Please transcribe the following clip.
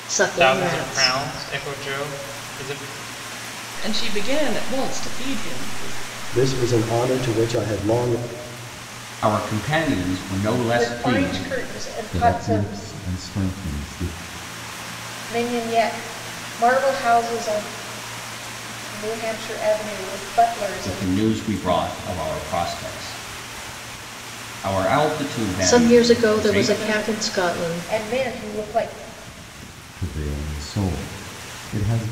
thousands of crowns, echoed Joe. And she began at once to feed him. This was an honor to which I had long... Our companions were no less pleased. It uplifts and strengthens the... Minion yet. Marble houses on New Hampshire Avenue with butlers. With the news we brought of our prospects. Our altitude... Some years ago there was a cat in Scotland. And men who looked like... Prevailing soul. It has